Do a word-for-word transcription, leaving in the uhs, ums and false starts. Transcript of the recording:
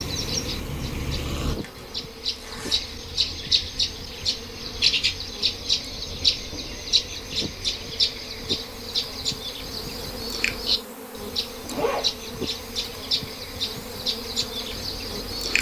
(no speech)